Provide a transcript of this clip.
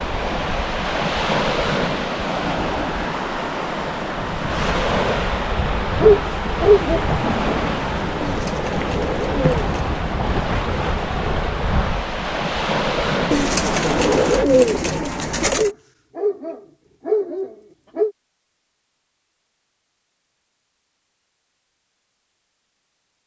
(no speech)